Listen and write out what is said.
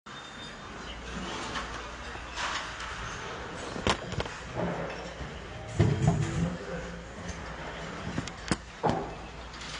(no speech)